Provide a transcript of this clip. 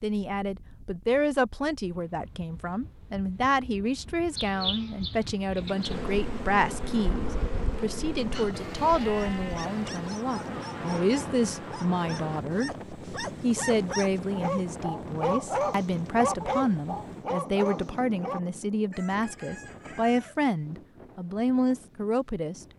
Then he added, "But there is a plenty where that came from." And with that he reached for his gown, and fetching out a bunch of great brass keys, proceeded towards a tall door in the wall and turned the lock. "How is this, my daughter?" he said gravely in his deep voice, had been pressed upon them, as they were departing from the city of Damascus, by a friend, a blameless chiropodist,